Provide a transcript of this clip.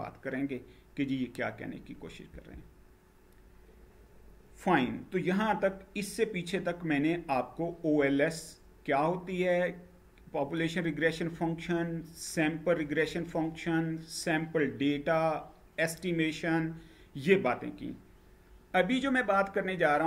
बात करेंगे कि जी ये क्या कहने की कोशिश कर रहे हैं। फाइन, तो यहां तक, इससे पीछे तक मैंने आपको OLS क्या होती है, population regression function, sample regression function, sample data, estimation, ये बातें की। अभी जो मैं बात करने जा रहा